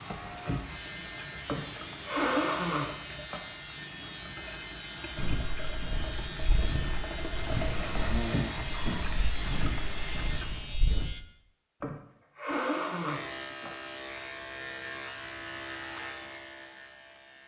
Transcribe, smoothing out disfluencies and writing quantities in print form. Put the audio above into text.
(no speech)